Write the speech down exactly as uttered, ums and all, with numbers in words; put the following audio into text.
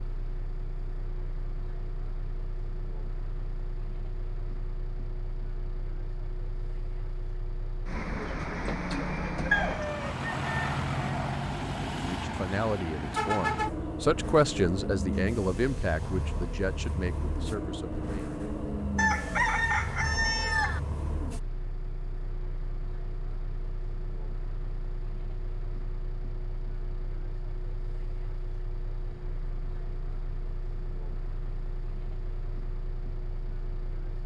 Finality in its form. Such questions as the angle of impact which the jet should make with the surface of the land.